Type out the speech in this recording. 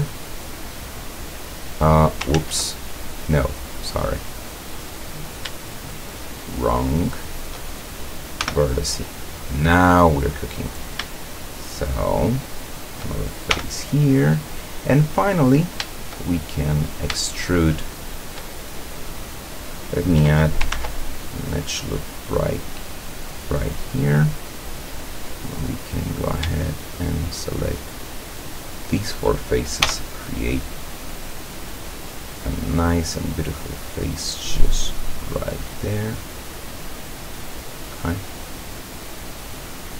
Whoops. No, sorry. Wrong vertex. Now we're cooking. So another face here, and finally we can extrude. Let me add an edge loop right here. We can go ahead and select these 4 faces, create a nice and beautiful face just right there. Okay.